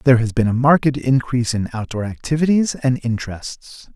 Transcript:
There has been a marked increase in outdoor activities and interests.